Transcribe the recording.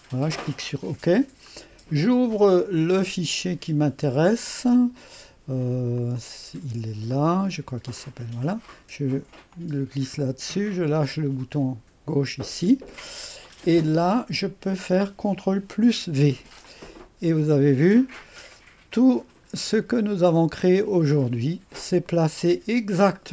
Voilà, je clique sur OK. J'ouvre le fichier qui m'intéresse. Il est là, je crois qu'il s'appelle, voilà. Je le glisse là-dessus, je lâche le bouton gauche ici. Et là, je peux faire CTRL+V. Et vous avez vu, tout ce que nous avons créé aujourd'hui, c'est placé exactement